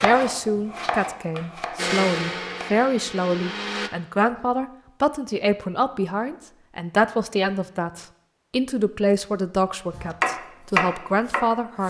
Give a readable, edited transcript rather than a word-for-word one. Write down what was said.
Very soon Cat came, slowly, very slowly, and Grandmother buttoned the apron up behind, and that was the end of that. Into the place where the dogs were kept, to help Grandfather herd